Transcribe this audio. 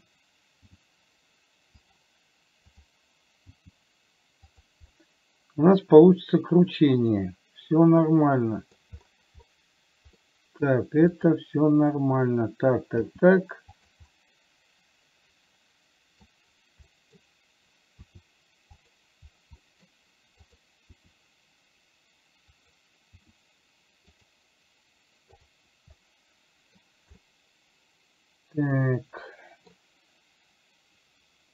У нас получится кручение. Все нормально. Так, это все нормально. Так. Так.